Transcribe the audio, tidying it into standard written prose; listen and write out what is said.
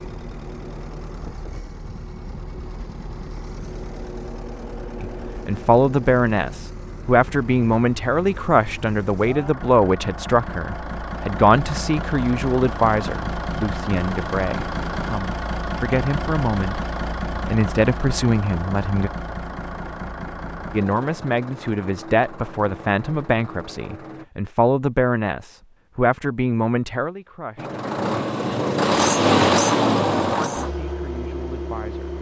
and followed the Baroness, who, after being momentarily crushed under the weight of the blow which had struck her, had gone to seek her usual adviser, Lucien Debray. Come, forget him for a moment, and instead of pursuing him, let him go. The enormous magnitude of his debt before the phantom of bankruptcy, and followed the Baroness, who, after being momentarily crushed, her usual adviser,